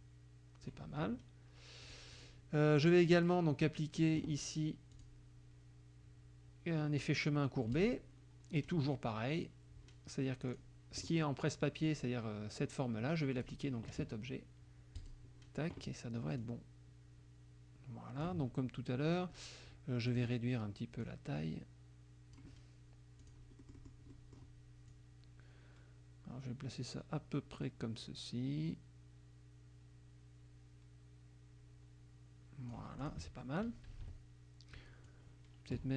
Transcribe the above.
C'est pas mal. Je vais également donc appliquer ici un effet chemin courbé. Et toujours pareil. C'est-à-dire que ce qui est en presse-papier, c'est-à-dire cette forme-là, je vais l'appliquer donc à cet objet. Tac, et ça devrait être bon. Voilà, donc comme tout à l'heure, je vais réduire un petit peu la taille. Alors je vais placer ça à peu près comme ceci. Voilà, c'est pas mal. Peut-être même